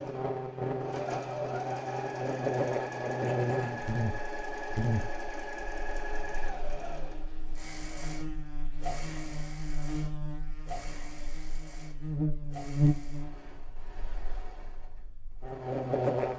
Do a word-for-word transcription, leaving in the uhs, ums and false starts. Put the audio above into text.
(no speech)